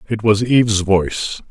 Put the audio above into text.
It was Eve's voice.